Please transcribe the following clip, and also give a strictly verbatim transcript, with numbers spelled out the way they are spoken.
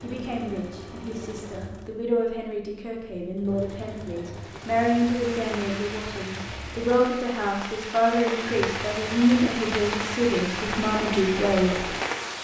He became rich, and his sister, the widow of Henry de Kirkhaven, Lord of Penfleet, marrying into the family of the Wottons, the wealth of the house was farther increased by the union of the daughter Sybil with Marmaduke Wade.